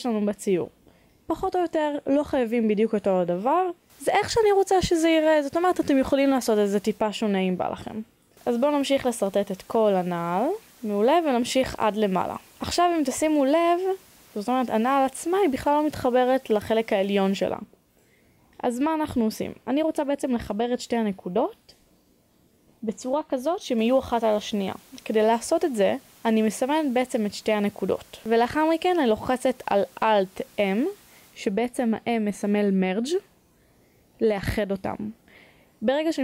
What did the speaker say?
לנו בציור. פחות או יותר לא חייבים בדיוק אותו הדבר, זה איך שאני רוצה שזה יראה, זאת אומרת אתם יכולים לעשות את זה טיפה שונה אם בא לכם. אז בואו נמשיך לסרטט את כל הנעל, מעולה, ונמשיך עד למעלה. עכשיו אם תשימו לב, זאת אומרת הנעל עצמה היא בכלל לא מתחברת לחלק העליון שלה. אז מה אנחנו עושים? אני רוצה בעצם לחבר את שתי הנקודות בצורה כזאת שהם יהיו אחת על השנייה. כדי לעשות את זה, אני מסמנת בעצם את שתי הנקודות. ולאחר מכן אני לוחצת על Alt M, שבעצם ה-M מסמל מרג' לאחד אותם. ברגע שאני